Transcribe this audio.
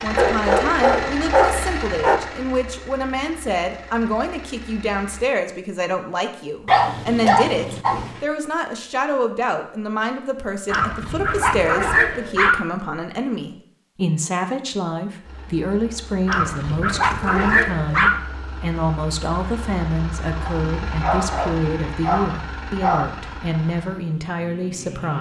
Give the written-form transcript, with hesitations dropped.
Once upon a time, we lived in a simple age, in which when a man said, "I'm going to kick you downstairs because I don't like you," and then did it, there was not a shadow of doubt in the mind of the person at the foot of the stairs that he had come upon an enemy. In savage life, the early spring is the most trying time, and almost all the famines occurred at this period of the year. Be alert and never entirely surprised.